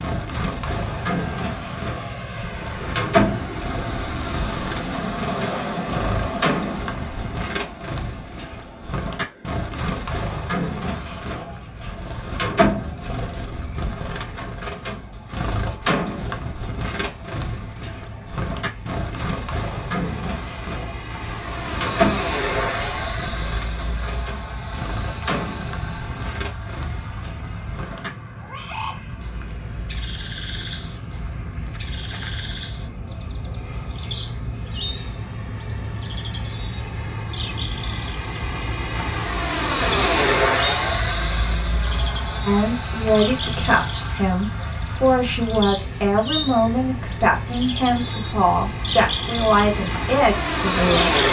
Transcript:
Ready to catch him, for she was every moment expecting him to fall, exactly like an egg to the